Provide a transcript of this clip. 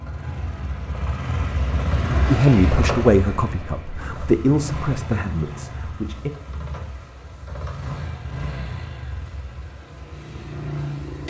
Henry pushed away her coffee cup with the ill-suppressed vehemence which